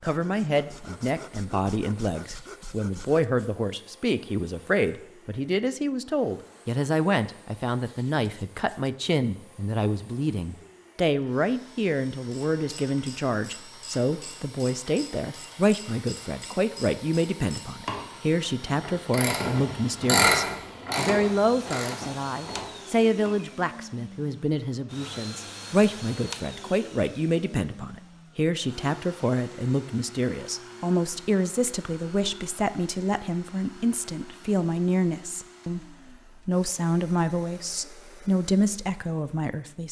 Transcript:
Cover my head, neck, and body and legs. When the boy heard the horse speak, he was afraid, but he did as he was told. Yet as I went, I found that the knife had cut my chin and that I was bleeding. Stay right here until the word is given to charge. So the boy stayed there. Right, my good friend, quite right. You may depend upon it. Here she tapped her forehead and looked mysterious. Very low, fellow, said I. Say a village blacksmith who has been at his ablutions. Right, my good friend, quite right. You may depend upon it. Here she tapped her forehead and looked mysterious. Almost irresistibly the wish beset me to let him for an instant feel my nearness. No sound of my voice, no dimmest echo of my earthly